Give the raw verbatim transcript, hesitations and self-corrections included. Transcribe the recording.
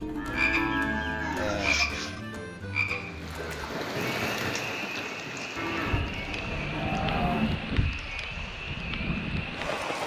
(no speech)